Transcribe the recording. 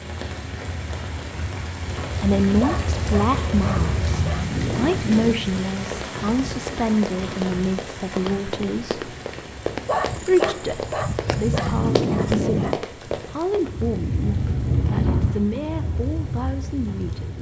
An immense black mass, quite motionless, hung suspended in the midst of the waters. Reached this part of the sea, I'll inform you that it is a mere 4,000 meters.